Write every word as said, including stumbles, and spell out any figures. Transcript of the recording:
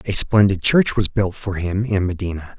A splendid church was built for him in Medina.